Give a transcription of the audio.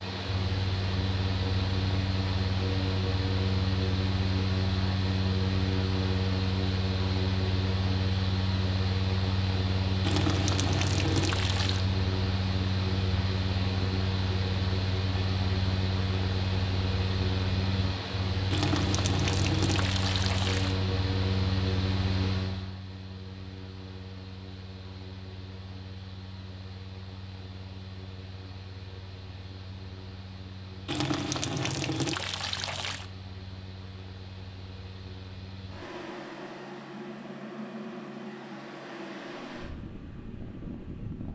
(no speech)